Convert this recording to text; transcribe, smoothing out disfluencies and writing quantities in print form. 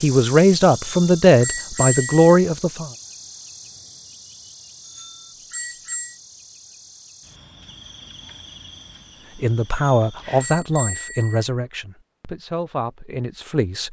he was raised up from the dead by the glory of the Father. In the power of that life in resurrection. Itself up in its fleece